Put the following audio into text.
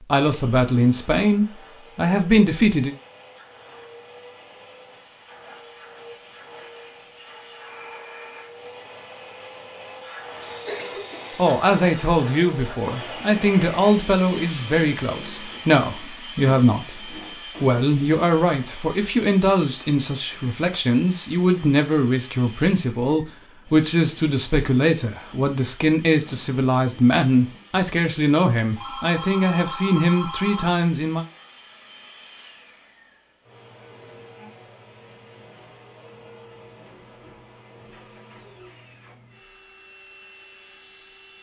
I lost a battle in Spain. I have been defeated. Oh, as I told you before, I think the old fellow is very close. No, you have not. Well, you are right, for if you indulged in such reflections, you would never risk your principle, which is to the speculator what the skin is to civilized man. I scarcely know him. I think I have seen him 3 times in my...